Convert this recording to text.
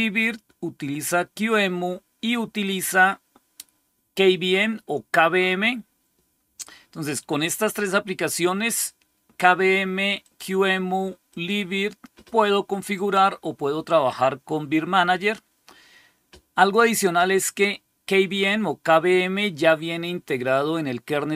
KBIRT utiliza QEMU y utiliza KVM o KVM. Entonces, con estas tres aplicaciones, KVM, QEMU, libvirt, puedo configurar o puedo trabajar con Virt Manager. Algo adicional es que KVM o KVM ya viene integrado en el kernel